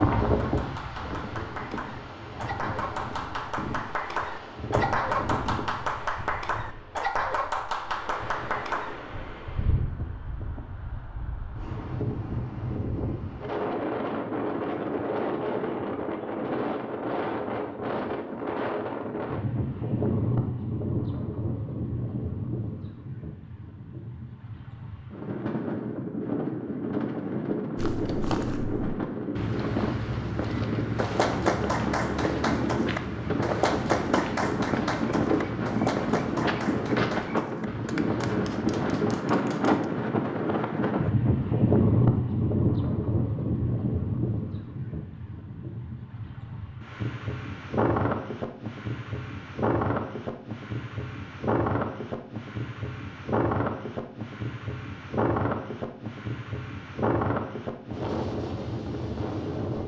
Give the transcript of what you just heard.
(no speech)